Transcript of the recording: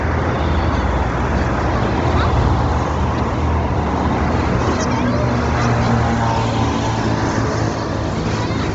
(no speech)